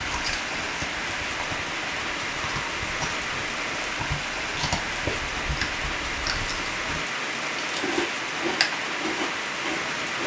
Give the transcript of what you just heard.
(no speech)